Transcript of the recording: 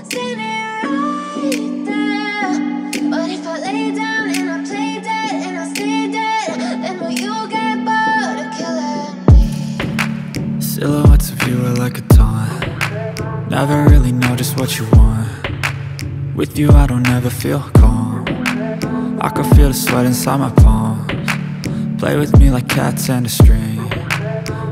Silhouettes of you are like a taunt. Never really know just what you want. With you I don't ever feel calm. I can feel the sweat inside my palms. Play with me like cats and a string.